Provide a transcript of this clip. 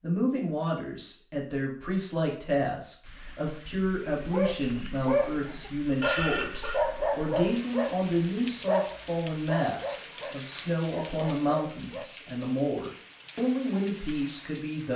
The moving waters, at their priest-like task of pure ablution round Earth's human shores, were gazing on the new soft-fallen mask of snow upon the mountains and the moors. Only when the peace could be